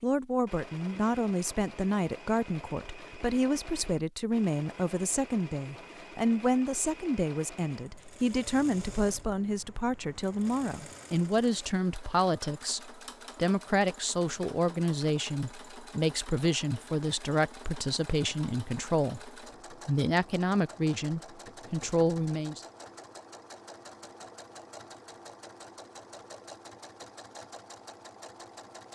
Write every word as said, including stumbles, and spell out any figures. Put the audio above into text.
Lord Warburton not only spent the night at Gardencourt, but he was persuaded to remain over the second day, and when the second day was ended, he determined to postpone his departure till the morrow. In what is termed politics, democratic social organization makes provision for this direct participation in control. In the economic region, control remains